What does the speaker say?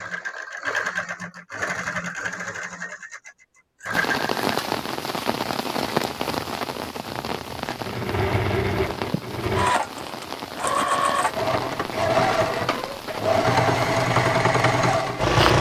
(no speech)